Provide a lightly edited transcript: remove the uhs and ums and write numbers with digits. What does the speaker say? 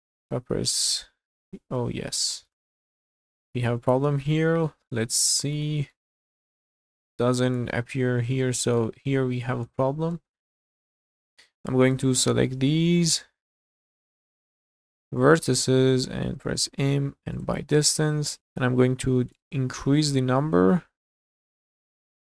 Peppers. Oh yes. We have a problem here. Let's see. Doesn't appear here, so here we have a problem. I'm going to select these vertices and press M and by distance, and I'm going to increase the number